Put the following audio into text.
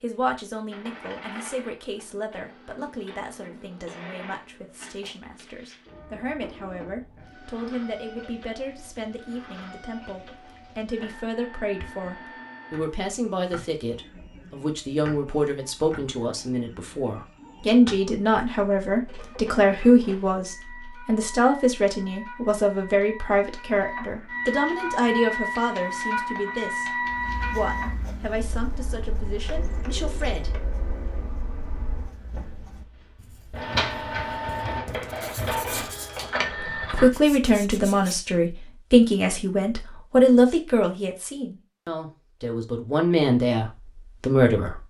His watch is only nickel and his cigarette case leather, but luckily that sort of thing doesn't weigh much with station masters. The hermit, however, told him that it would be better to spend the evening in the temple and to be further prayed for. We were passing by the thicket, of which the young reporter had spoken to us a minute before. Genji did not, however, declare who he was, and the style of his retinue was of a very private character. The dominant idea of her father seems to be this. What? Have I sunk to such a position? Monsieur Fred! Quickly returned to the monastery, thinking as he went what a lovely girl he had seen. No, there was but one man there, the murderer.